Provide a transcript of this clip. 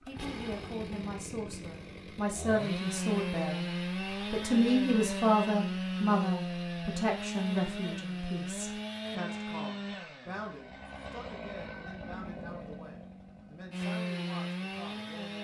People here called him my sorcerer, my servant and sword-bearer, but to me he was father, mother, protection, refuge and peace. Cast call, bounded, struck again, and then bounded out of the way. The men silently watched the